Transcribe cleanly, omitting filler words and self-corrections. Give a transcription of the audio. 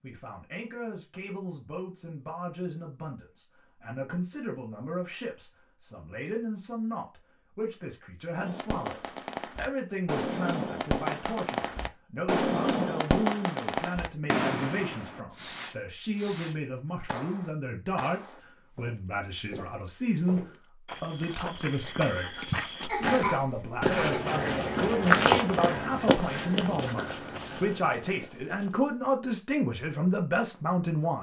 We found anchors, cables, boats, and barges in abundance, and a considerable number of ships, some laden and some not, which this creature had swallowed. Everything was transacted by torchlight. No sun, no moon, no planet to make observations from. Their shields were made of mushrooms, and their darts, when radishes were out of season, of the tops of asparagus. Put down the bladder as fast as I could, and saved about half a pint in the bottom of it, which I tasted, and could not distinguish it from the best mountain wine.